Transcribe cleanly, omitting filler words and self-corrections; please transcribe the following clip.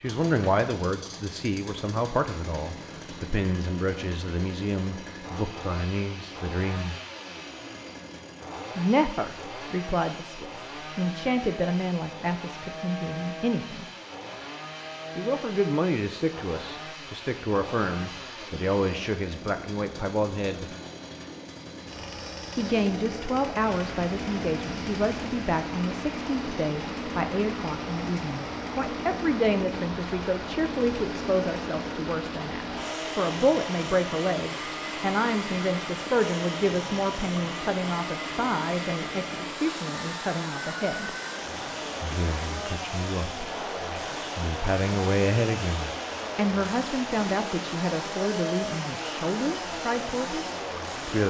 She was wondering why the words to the sea were somehow part of it all. The pins and brooches of the museum, the book on her knees, the dream. "Never," replied the Swiss, enchanted that a man like Athos could envy him anything. "He's offered good money to stick to us, to stick to our firm, but he always shook his black and white piebald head." He gained just 12 hours by this engagement. He was to be back on the 16th day by 8 o'clock in the evening. Why, every day in the trenches we go cheerfully to expose ourselves to worse than that. For a bullet may break a leg, and I am convinced the surgeon would give us more pain in cutting off a thigh than the executioner in cutting off a head. Here you touch me rough, and I'm padding away ahead again. "And her husband found out that she had a fleur-de-lis on her shoulder?" cried Porthos. "Queer